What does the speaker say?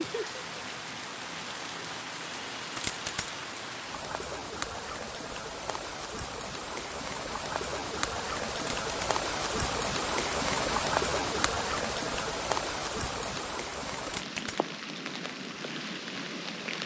(no speech)